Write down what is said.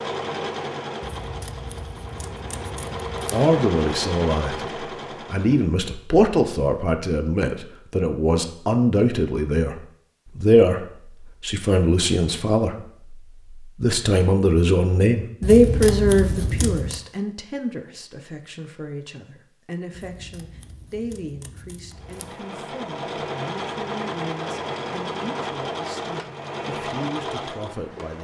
Ordinarily so and even Mr. Portlethorpe had to admit that it was undoubtedly there. There, she found Lucian's father, this time under his own name. They preserved the purest and tenderest affection for each other, an affection daily increased and confirmed by mutual feelings and mutual esteem. Refused to profit by the